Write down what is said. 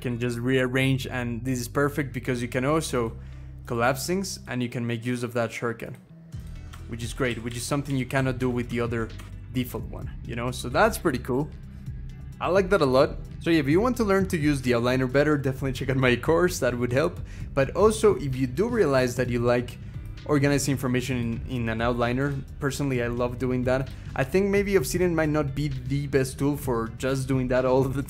can just rearrange, and this is perfect because you can also collapse things and you can make use of that shortcut, which is great, which is something you cannot do with the other default one, you know, so that's pretty cool. I like that a lot. So yeah, if you want to learn to use the outliner better, definitely check out my course, that would help. But also, if you do realize that you like organizing information in an outliner, personally I love doing that. I think maybe Obsidian might not be the best tool for just doing that all of the